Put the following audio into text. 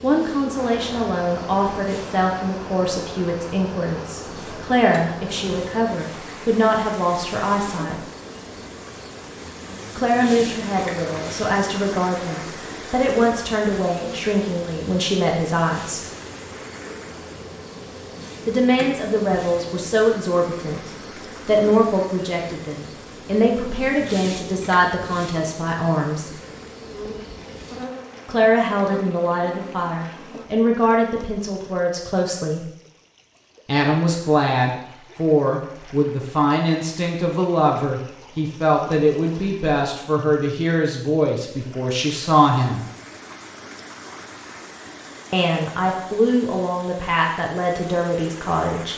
One consolation alone offered itself in the course of Hewitt's inquiries. Clara, if she recovered, would not have lost her eyesight. Clara moved her head a little, so as to regard him, but at once turned away, shrinkingly, when she met his eyes. The demands of the rebels were so exorbitant that Norfolk rejected them, and they prepared again to decide the contest by arms. Clara held it in the light of the fire, and regarded the penciled words closely. Adam was glad, for, with the fine instinct of a lover, he felt that it would be best for her to hear his voice before she saw him. And I flew along the path that led to Dermody's cottage.